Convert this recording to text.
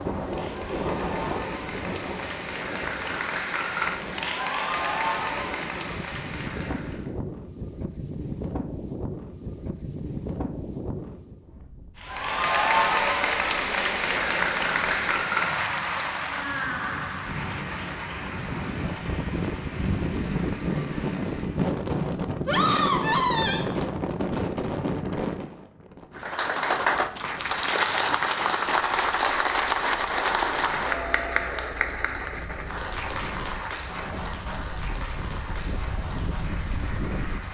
(no speech)